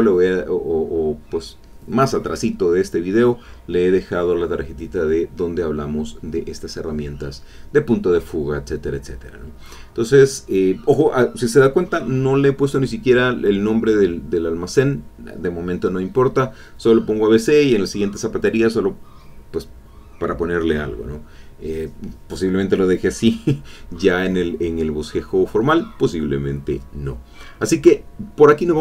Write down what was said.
pues más atrasito de este video le he dejado la tarjetita de donde hablamos de estas herramientas de punto de fuga, etcétera, etcétera, ¿no? Entonces, ojo, si se da cuenta, no le he puesto ni siquiera el nombre del almacén. De momento no importa, solo pongo ABC y en la siguiente zapatería solo pues para ponerle algo, ¿no? Posiblemente lo deje así ya en el bosquejo formal, posiblemente no. Así que por aquí nos